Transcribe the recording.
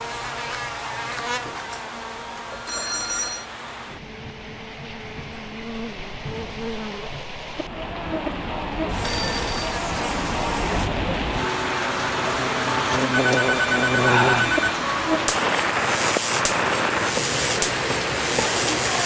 (no speech)